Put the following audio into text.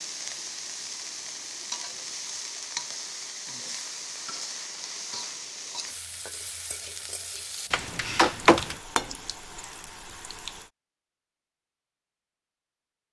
(no speech)